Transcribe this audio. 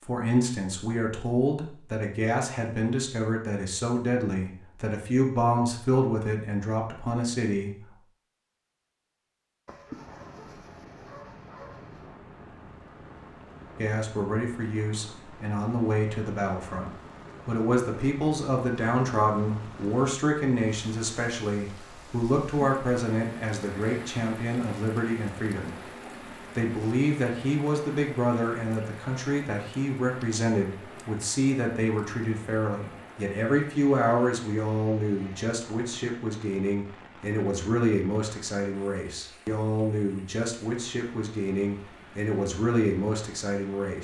For instance, we are told that a gas had been discovered that is so deadly that a few bombs filled with it and dropped upon a city gas were ready for use and on the way to the battlefront. But it was the peoples of the downtrodden, war-stricken nations especially, who looked to our president as the great champion of liberty and freedom. They believed that he was the big brother and that the country that he represented would see that they were treated fairly. Yet every few hours we all knew just which ship was gaining, and it was really a most exciting race. We all knew just which ship was gaining, and it was really a most exciting race.